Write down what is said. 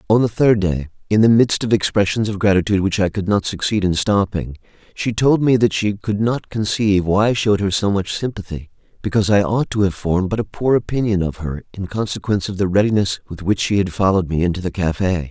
On the third day, in the midst of expressions of gratitude which I could not succeed in stopping, she told me that she could not conceive why I showed her so much sympathy, because I ought to have formed but a poor opinion of her in consequence of the readiness with which she had followed me into the café.